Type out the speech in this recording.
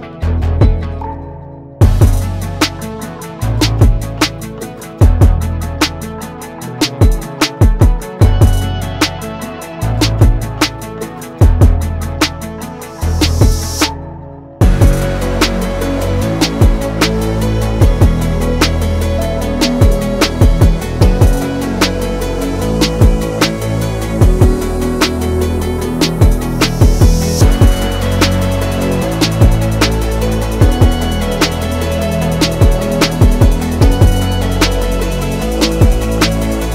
(no speech)